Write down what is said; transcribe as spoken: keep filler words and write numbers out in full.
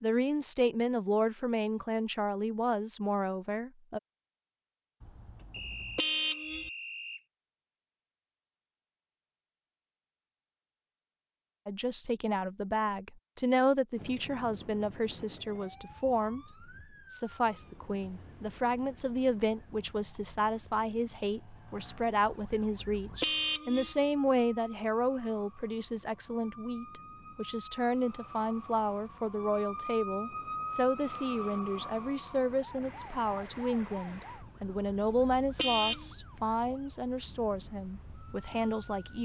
The reinstatement of Lord Fermain Clancharlie was, moreover, a had just taken out of the bag. To know that the future husband of her sister was deformed sufficed the queen. The fragments of the event which was to satisfy his hate were spread out within his reach. In the same way that Harrow Hill produces excellent wheat, which is turned into fine flour for the royal table, so the sea renders every service in its power to England, and when a nobleman is lost, finds and restores him, with handles like